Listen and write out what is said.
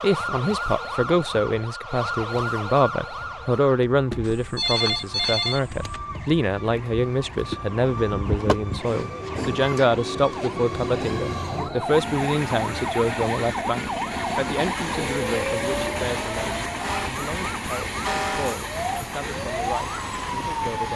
if, on his part, Fragoso, in his capacity of wandering barber, had already run through the different provinces of South America, Lina, like her young mistress, had never been on Brazilian soil. The jangada stopped before Tabatinga, the first Brazilian town situated on the left bank, at the entrance of the river of which it bears the name. The longest part of the fall, established on the right, further down.